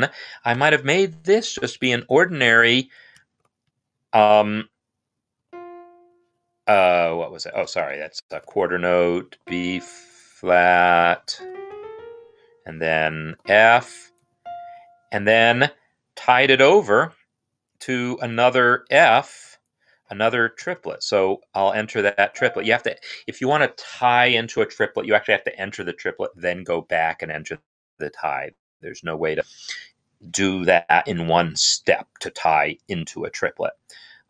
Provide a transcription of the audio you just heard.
I might have made this just be an ordinary, what was it? Oh, sorry, that's a quarter note, B flat, and then F, and then tied it over to another F, another triplet. So I'll enter that triplet. You have to, if you want to tie into a triplet, you actually have to enter the triplet, then go back and enter the tie. There's no way to do that in one step to tie into a triplet.